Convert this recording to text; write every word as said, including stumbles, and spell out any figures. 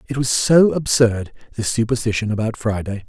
It was so absurd, this superstition about Friday.